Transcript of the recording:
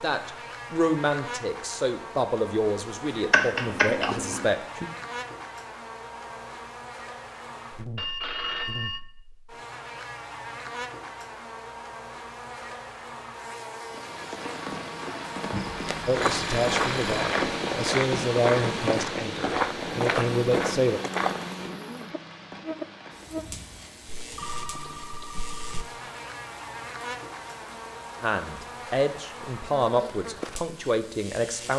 That romantic soap bubble of yours was really at the bottom of it, I suspect. Oh, it's detached from the dock. As soon as the ladder had passed anchor, and it came with that sailor. Hand, edge and palm upwards, punctuating and expounding